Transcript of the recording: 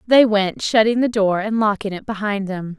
They went, shutting the door and locking it behind them.